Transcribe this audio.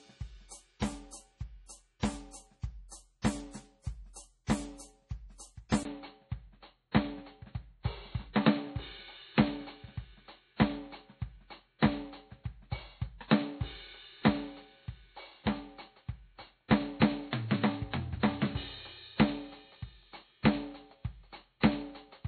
(no speech)